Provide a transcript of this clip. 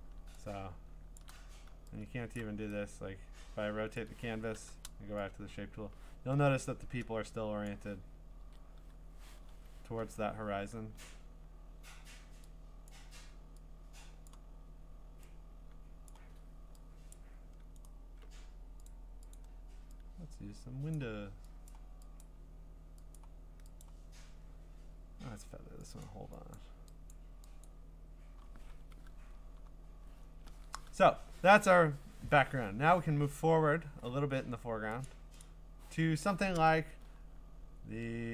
So, and you can't even do this. Like if I rotate the canvas and go back to the shape tool, you'll notice that the people are still oriented towards that horizon. Let's use some windows. Oh, let's feather this one. Hold on. So that's our background. Now we can move forward a little bit in the foreground to something like the